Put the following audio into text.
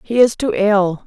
He is too ill.